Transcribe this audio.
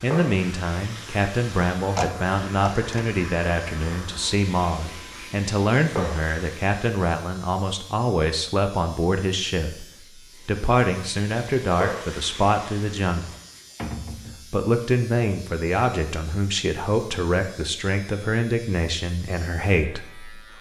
In the meantime, Captain Bramble had found an opportunity that afternoon to see Maud, and to learn from her that Captain Rattlin almost always slept on board his ship, departing soon after dark for the spot through the jungle, but looked in vain for the object on whom she had hoped to wreak the strength of her indignation and her hate.